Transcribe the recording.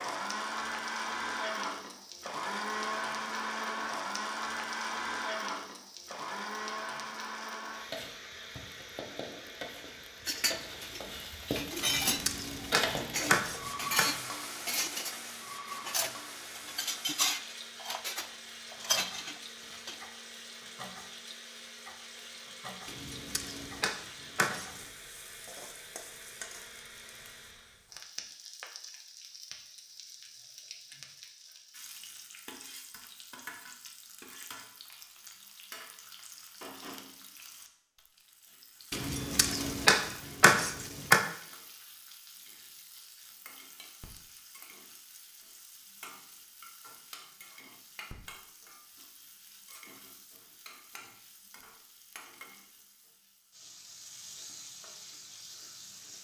(no speech)